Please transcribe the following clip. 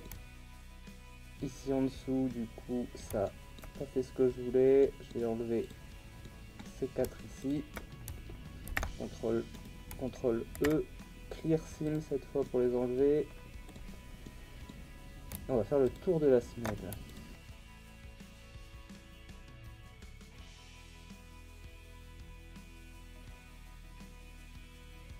Ici en dessous, du coup, ça n'a pas fait ce que je voulais. Je vais enlever ces 4 ici. CTRL E. Clear sim cette fois pour les enlever. On va faire le tour de la semelle.